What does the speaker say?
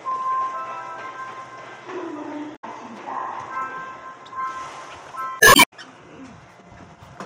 (no speech)